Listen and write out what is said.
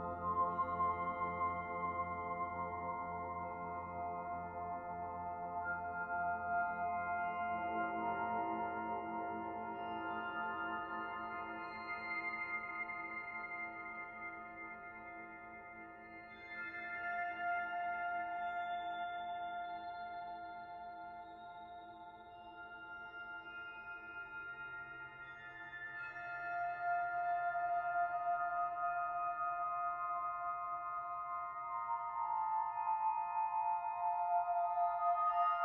(no speech)